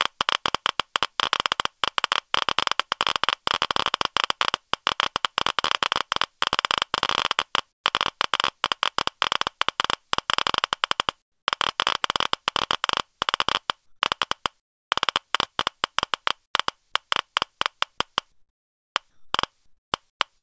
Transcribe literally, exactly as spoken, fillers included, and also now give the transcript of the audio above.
(no speech)